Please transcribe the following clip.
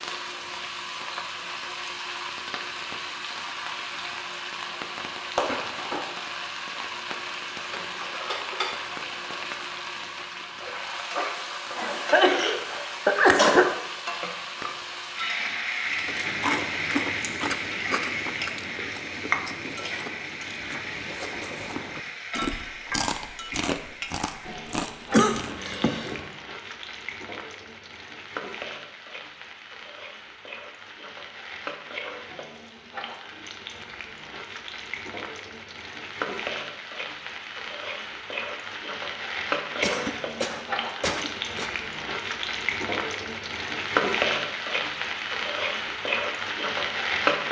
(no speech)